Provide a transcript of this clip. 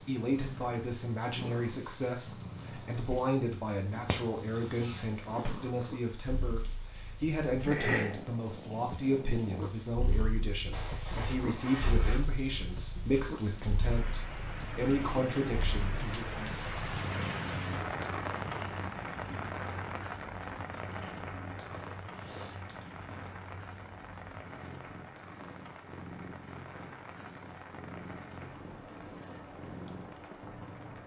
elated by this imaginary success, and blinded by a natural arrogance and obstinacy of temper, he had entertained the most lofty opinion of his own erudition, and he received with impatience, mixed with contempt, any contradiction to his scientific theory.